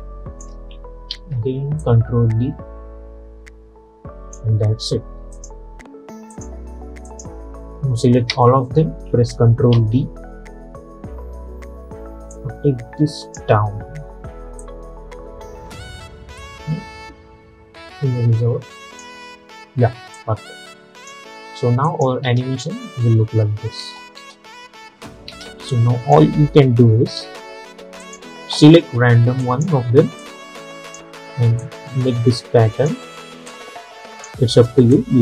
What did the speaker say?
Again Control D, and that's it. Now select all of them, press Control D. Now take this down. Here is our, yeah, perfect. So now our animation will look like this. So now all you can do is select random one of them and make this pattern. It's up to you.